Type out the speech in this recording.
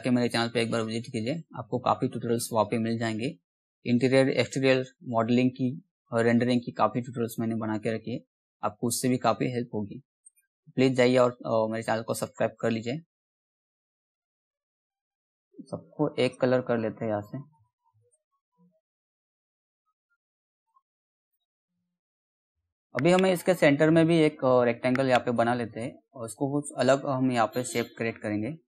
कि मेरे चैनल पे एक बार विजिट कीजिए, आपको काफ़ी ट्यूटोरियल्स वहाँ पे मिल जाएंगे। इंटीरियर एक्सटीरियर मॉडलिंग की और रेंडरिंग की काफ़ी ट्यूटोरियल्स मैंने बना के रखी है, आपको उससे भी काफ़ी हेल्प होगी। प्लीज़ जाइए और मेरे चैनल को सब्सक्राइब कर लीजिए। सबको एक कलर कर लेते हैं यहाँ से। अभी हमें इसके सेंटर में भी एक रेक्टेंगल यहाँ पे बना लेते हैं और उसको कुछ अलग हम यहाँ पे शेप क्रिएट करेंगे।